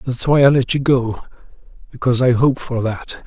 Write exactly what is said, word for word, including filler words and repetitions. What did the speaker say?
That's why I let you go, because I hope for that.